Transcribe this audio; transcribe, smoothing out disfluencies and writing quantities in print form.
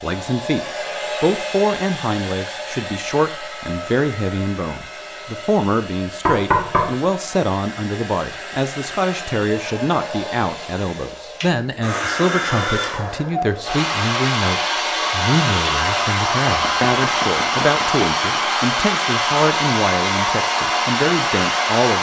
Legs and feet. Both fore and hind legs should be short and very heavy in bone, the former being straight and well set on under the body, as the Scottish Terrier should not be out at elbows. Then, as the silver trumpets continued their sweet mingling notes, a new neigh rose from the crowd. Rather short, about 2 inches, intensely hard and wiry in texture, and very dense all over